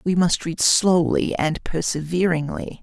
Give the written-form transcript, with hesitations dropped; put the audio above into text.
We must read slowly and perseveringly.